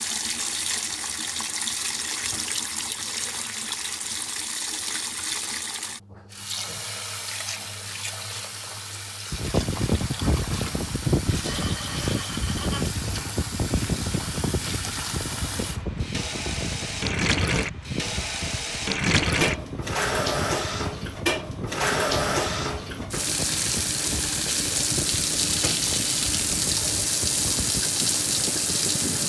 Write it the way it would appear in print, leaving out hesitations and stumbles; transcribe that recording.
(no speech)